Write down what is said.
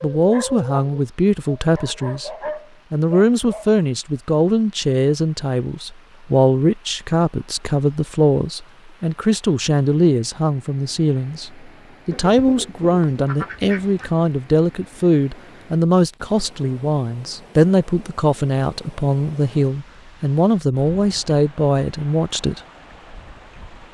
The walls were hung with beautiful tapestries, and the rooms were furnished with golden chairs and tables, while rich carpets covered the floors, and crystal chandeliers hung from the ceilings. The tables groaned under every kind of delicate food and the most costly wines. Then they put the coffin out upon the hill, and one of them always stayed by it and watched it.